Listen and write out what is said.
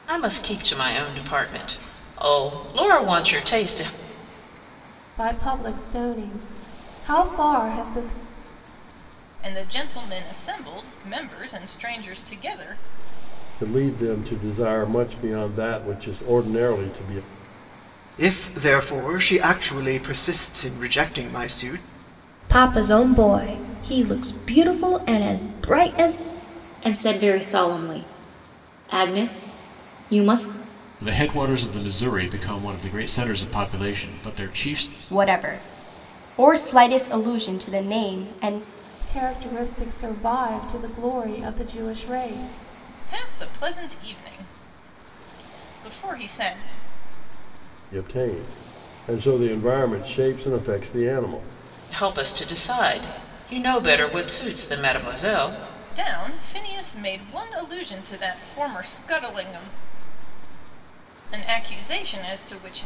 I must keep to my own department. Oh, Laura wants your taste to... By public stoning. How far has this... And the gentlemen assembled, members and strangers together, to lead them to desire much beyond that which is ordinarily to be... If, therefore, she actually persists in rejecting my suit... Papa's own boy. He looks beautiful and as bright as... And said very solemnly, Agnes, you must... The headwaters of the Missouri become one of the great centers of population, but their chiefs... Whatever, or slightest allusion to the name and... characteristics survive to the glory of the Jewish race. Passed a pleasant evening. Before he said... obtained, and so the environment shapes and affects the animal. Help us to decide. You know better what suits than Mademoiselle. Down, Phineas made one allusion to that former scuttling of... an accusation as to which